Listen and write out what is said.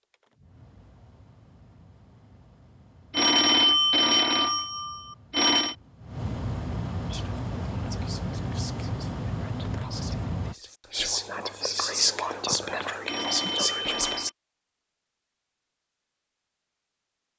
(no speech)